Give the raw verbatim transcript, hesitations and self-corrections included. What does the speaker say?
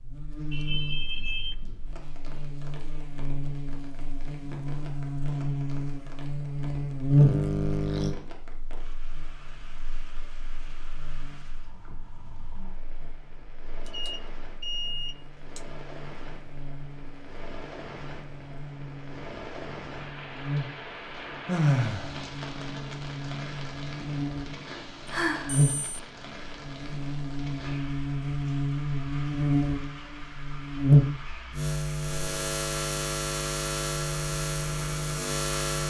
(no speech)